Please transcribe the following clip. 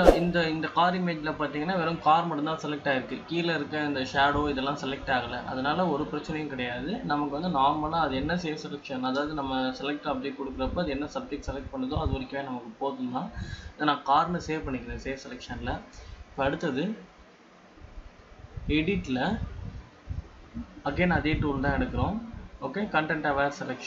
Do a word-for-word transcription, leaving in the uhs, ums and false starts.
இந்த இந்த கார் இமேஜில் பார்த்தீங்கன்னா வெறும் கார் மட்டும்தான் செலக்ட் ஆகிருக்கு, கீழே இருக்க இந்த ஷேடோ இதெல்லாம் செலக்ட் ஆகலை. அதனால ஒரு பிரச்சனையும் கிடையாது. நமக்கு வந்து நார்மலாக அது என்ன சேவ் செலெக்ஷன், அதாவது நம்ம செலக்ட் ஆப்ஜெக்ட் கொடுக்குறப்ப அது என்ன சப்ஜெக்ட் செலக்ட் பண்ணுதோ அது வரைக்கும் நமக்கு போதும் தான். நான் கார்னு சேவ் பண்ணிக்கிறேன் சேவ் செலெக்ஷனில். இப்போ அடுத்தது எடிட்டில் அகைன் அதே டூல் தான் எடுக்கிறோம். Okay, content aware selection.